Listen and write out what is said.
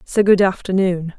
So good afternoon.